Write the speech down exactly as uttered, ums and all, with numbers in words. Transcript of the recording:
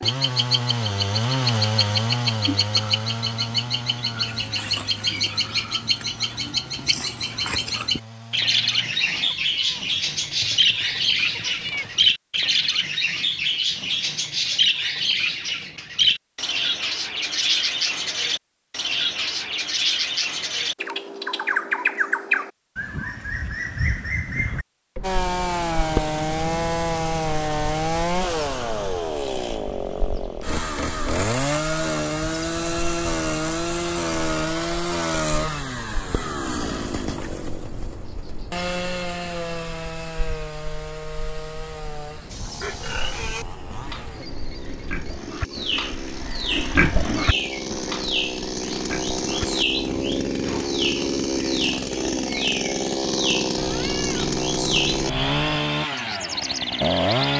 (no speech)